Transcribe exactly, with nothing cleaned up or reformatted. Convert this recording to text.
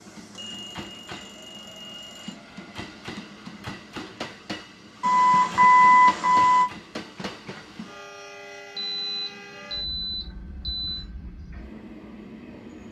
(no speech)